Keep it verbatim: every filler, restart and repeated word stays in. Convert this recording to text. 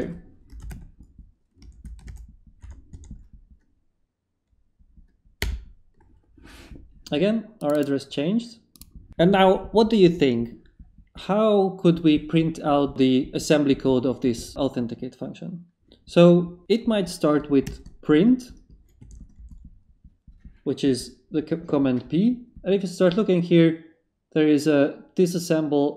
Again, our address changed. And now, what do you think? How could we print out the assembly code of this authenticate function? So it might start with print, which is the command P. And if you start looking here, there is a disassemble